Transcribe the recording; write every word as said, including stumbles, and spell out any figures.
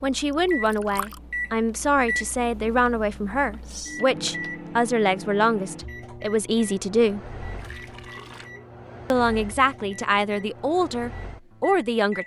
when she wouldn't run away. I'm sorry to say they ran away from her, which, as her legs were longest, it was easy to do. Belong exactly to either the older or the younger